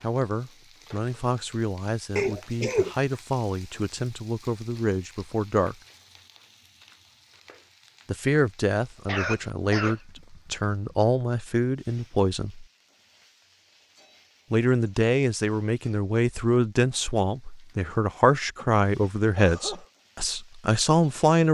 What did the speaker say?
However, Running Fox realized that it would be the height of folly to attempt to look over the ridge before dark. The fear of death, under which I labored, turned all my food into poison. Later in the day, as they were making their way through a dense swamp, they heard a harsh cry over their heads. I saw him fly in a